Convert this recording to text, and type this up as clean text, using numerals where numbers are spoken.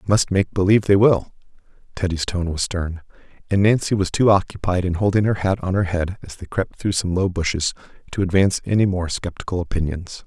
Must make believe they will." Teddy's tone was stern, and Nancy was too occupied in holding her hat on her head as they crept through some low bushes to advance any more skeptical opinions.